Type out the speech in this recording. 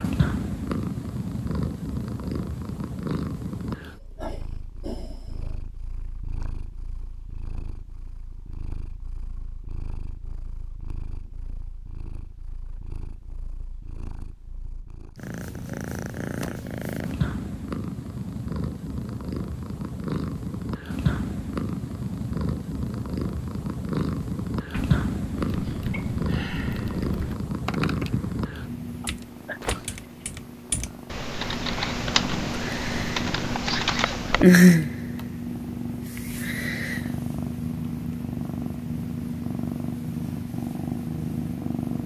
(no speech)